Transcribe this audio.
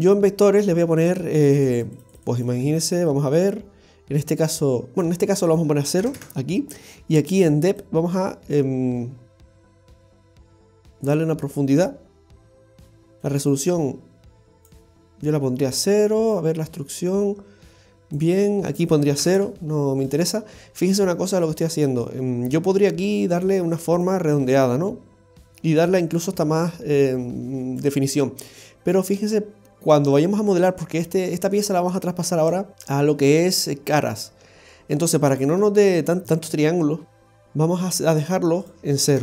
Yo en vectores le voy a poner, pues imagínense, vamos a ver, en este caso lo vamos a poner a 0, aquí, y aquí en depth vamos a darle una profundidad. La resolución yo la pondría a 0, a ver la instrucción, bien, aquí pondría 0, no me interesa. Fíjense una cosa de lo que estoy haciendo, yo podría aquí darle una forma redondeada, ¿no? Y darle incluso hasta más definición, pero fíjense cuando vayamos a modelar, porque esta pieza la vamos a traspasar ahora a lo que es caras. Entonces, para que no nos dé tantos triángulos, vamos a dejarlo en 0.